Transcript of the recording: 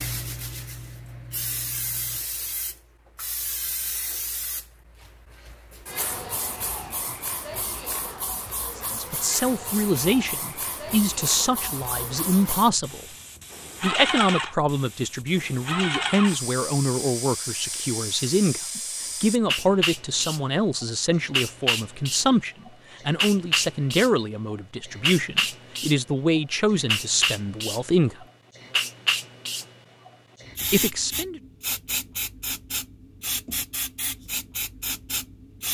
But self-realization is to such lives impossible. The economic problem of distribution really ends where owner or worker secures his income. Giving a part of it to someone else is essentially a form of consumption, and only secondarily a mode of distribution. It is the way chosen to spend the wealth income. If expended